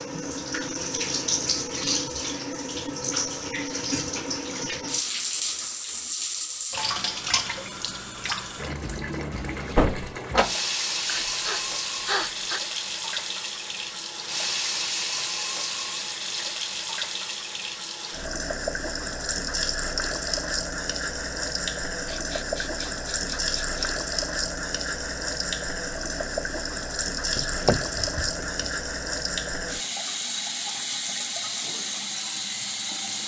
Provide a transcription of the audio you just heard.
(no speech)